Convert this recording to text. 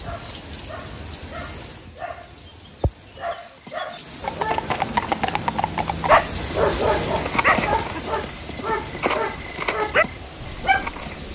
(no speech)